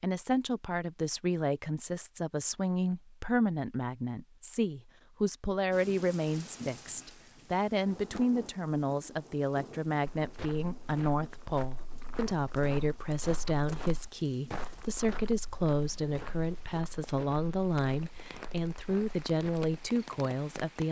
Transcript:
An essential part of this relay consists of a swinging permanent magnet, C, whose polarity remains fixed, that end between the terminals of the electromagnet being a north pole. When the operator presses down his key, the circuit is closed and a current passes along the line and through the generally two coils of the